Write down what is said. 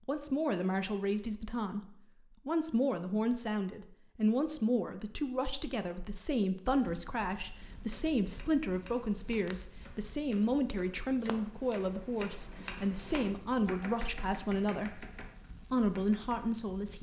Once more the Marshal raised his baton, once more the horn sounded, and once more the two rushed together with the same thunderous crash, the same splinter of broken spears, the same momentary trembling recoil of the horse, and the same onward rush past one another. Honourable in heart and soul as